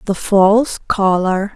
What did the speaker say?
the false color,